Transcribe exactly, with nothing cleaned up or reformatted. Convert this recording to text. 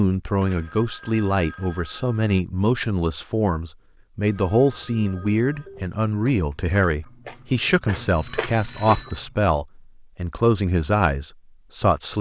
moon throwing a ghostly light over so many motionless forms made the whole scene weird and unreal to Harry. He shook himself to cast off the spell, and closing his eyes, sought sleep.